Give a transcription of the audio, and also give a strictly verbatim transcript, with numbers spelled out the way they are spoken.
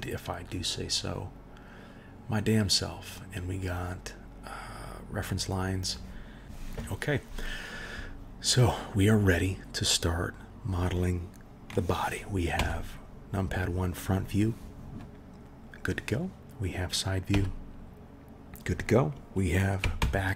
if I do say so, my damn self. And we got uh, reference lines. Okay, so we are ready to start modeling the body. We have numpad one front view, good to go. We have side view, good to go. We have back